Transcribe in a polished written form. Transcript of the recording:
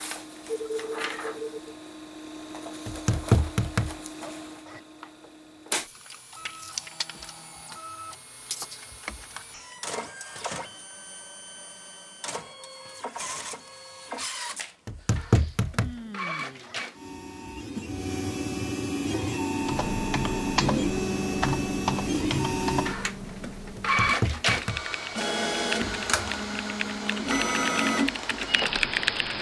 (no speech)